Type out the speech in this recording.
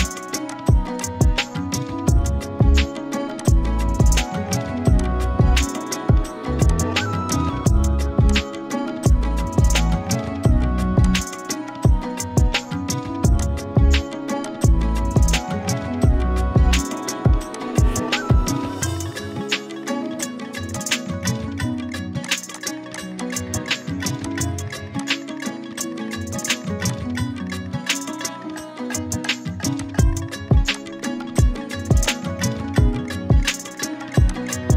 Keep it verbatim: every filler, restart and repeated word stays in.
(no speech)